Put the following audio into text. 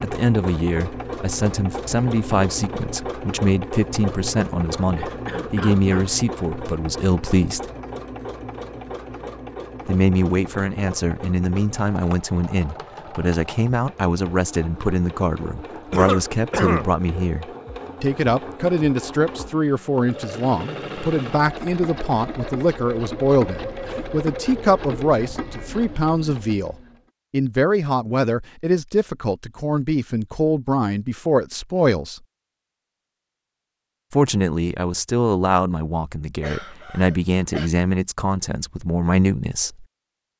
At the end of a year, I sent him 75 sequins, which made 15% on his money. He gave me a receipt for it, but was ill-pleased. They made me wait for an answer, and in the meantime I went to an inn. But as I came out, I was arrested and put in the guard room, where I was kept till they brought me here. Take it up, cut it into strips 3 or 4 inches long, put it back into the pot with the liquor it was boiled in, with a teacup of rice to 3 pounds of veal. In very hot weather, it is difficult to corn beef in cold brine before it spoils. Fortunately, I was still allowed my walk in the garret, and I began to examine its contents with more minuteness.